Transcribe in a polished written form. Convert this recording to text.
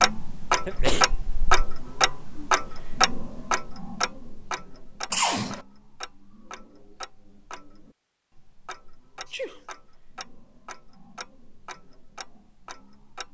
Phew.